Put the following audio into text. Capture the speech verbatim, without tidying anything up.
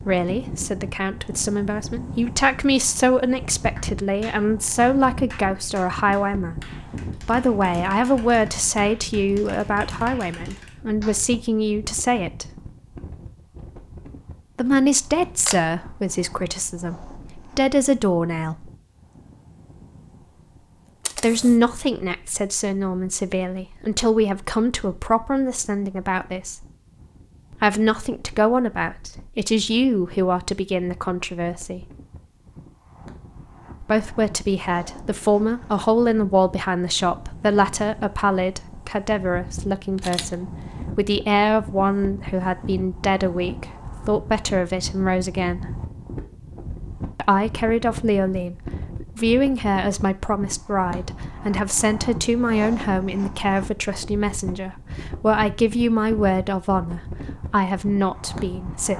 "Really?" said the Count with some embarrassment. "You attack me so unexpectedly, and so like a ghost or a highwayman. By the way, I have a word to say to you about highwaymen, and was seeking you to say it." "The man is dead, sir," was his criticism. "Dead as a doornail." "There's nothing next," said Sir Norman severely, "until we have come to a proper understanding about this. I have nothing to go on about. It is you who are to begin the controversy." Both were to be had, the former a hole in the wall behind the shop, the latter a pallid, cadaverous-looking person, with the air of one who had been dead a week, thought better of it and rose again. "I carried off Leoline, viewing her as my promised bride, and have sent her to my own home in the care of a trusty messenger, where I give you my word of honour I have not been since."